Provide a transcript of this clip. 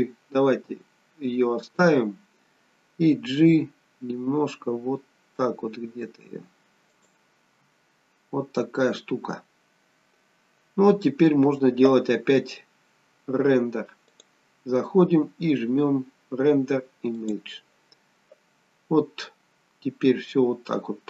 Давайте ее оставим. И G немножко вот так вот где-то ее. Вот такая штука. Ну вот теперь можно делать опять рендер. Заходим и жмем Render Image. Вот теперь все вот так вот